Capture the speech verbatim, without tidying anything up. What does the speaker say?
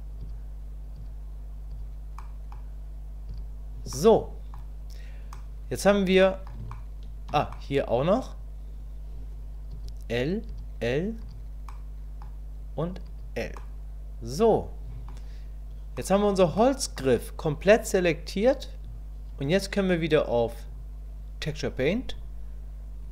So. Jetzt haben wir... Ah, hier auch noch. L, L und L. So. Jetzt haben wir unser Holzgriff komplett selektiert. Und jetzt können wir wieder auf Texture Paint